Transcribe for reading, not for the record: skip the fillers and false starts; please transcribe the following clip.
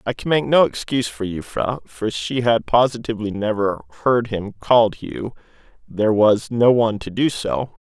I can make no excuse for Euphra, for she had positively never heard him called Hugh. There was no one to do so.